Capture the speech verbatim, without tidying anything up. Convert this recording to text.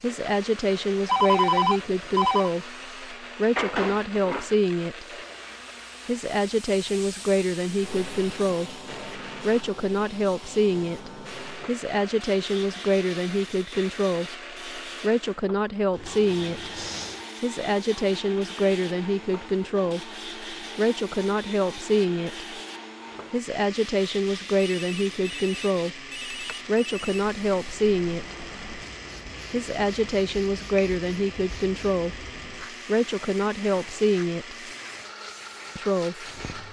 His agitation was greater than he could control. Rachel could not help seeing it. His agitation was greater than he could control. Rachel could not help seeing it. His agitation was greater than he could control. Rachel could not help seeing it. His agitation was greater than he could control. Rachel could not help seeing it. His agitation was greater than he could control. Rachel could not help seeing it. His agitation was greater than he could control. Rachel could not help seeing it. Control.